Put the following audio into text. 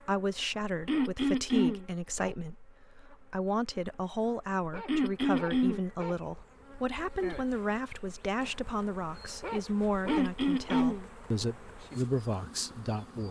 I was shattered with fatigue and excitement. I wanted a whole hour to recover even a little. What happened when the raft was dashed upon the rocks is more than I can tell. Visit LibriVox.org.